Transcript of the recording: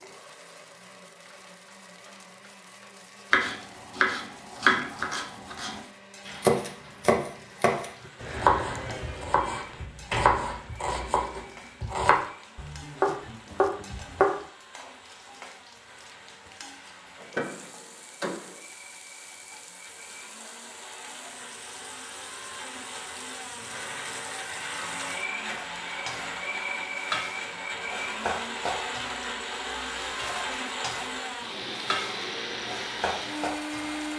(no speech)